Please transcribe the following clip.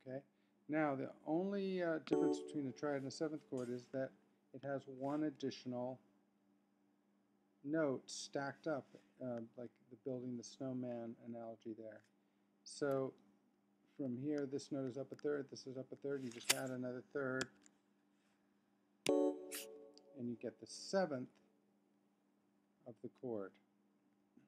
Okay. Now the only difference between a triad and a seventh chord is that it has one additional note stacked up, like the building the snowman analogy there. So from here, this note is up a third, this is up a third, you just add another third, and you get the seventh of the chord.